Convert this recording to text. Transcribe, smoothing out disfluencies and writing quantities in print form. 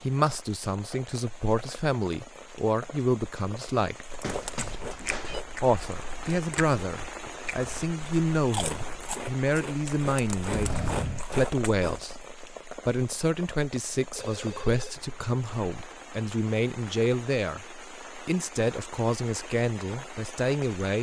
He must do something to support his family, or he will become disliked. Author. He has a brother. I think you know him. He married Lise Mining later, fled to Wales, but in 1326 was requested to come home and remain in jail there, instead of causing a scandal by staying away